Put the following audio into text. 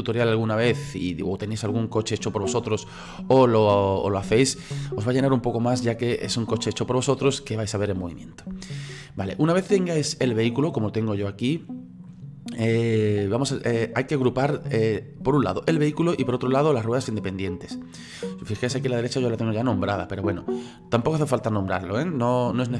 tutorial alguna vez o tenéis algún coche hecho por vosotros o lo hacéis, os va a llenar un poco más, ya que es un coche hecho por vosotros que vais a ver en movimiento. Vale, una vez tengáis el vehículo, como tengo yo aquí, hay que agrupar por un lado el vehículo y por otro lado las ruedas independientes. Si fijáis aquí a la derecha yo la tengo ya nombrada, pero bueno, tampoco hace falta nombrarlo, ¿eh? No es necesario.